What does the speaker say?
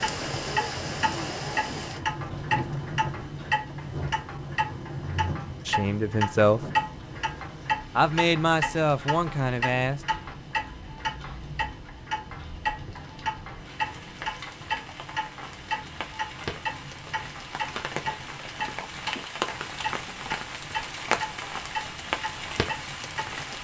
Ashamed of himself. I've made myself one kind of ass.